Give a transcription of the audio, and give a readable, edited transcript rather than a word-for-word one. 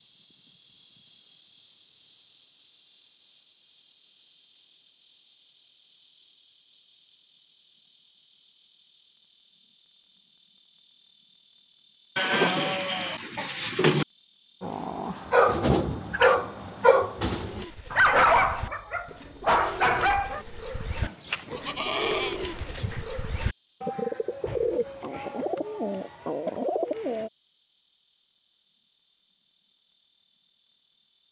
(no speech)